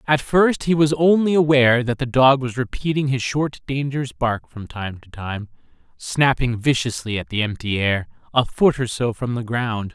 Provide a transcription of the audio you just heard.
At first, he was only aware that the dog was repeating his short, dangerous bark from time to time, snapping viciously at the empty air, a foot or so from the ground.